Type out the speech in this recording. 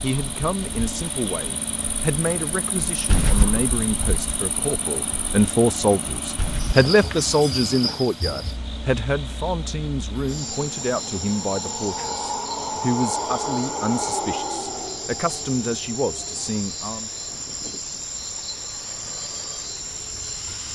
He had come in a simple way, had made a requisition on the neighbouring post for a corporal and 4 soldiers, had left the soldiers in the courtyard, had had Fantine's room pointed out to him by the portress, who was utterly unsuspicious, accustomed as she was to seeing armed